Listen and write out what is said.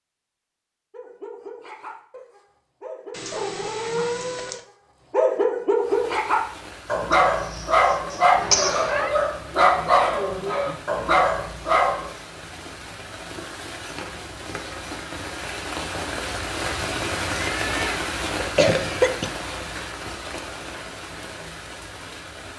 (no speech)